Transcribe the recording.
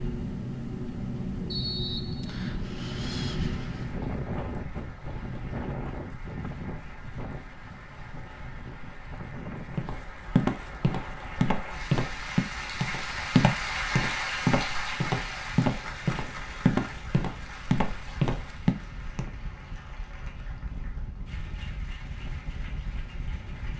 (no speech)